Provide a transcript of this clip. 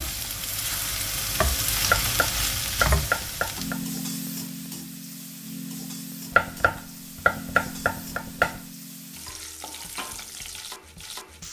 (no speech)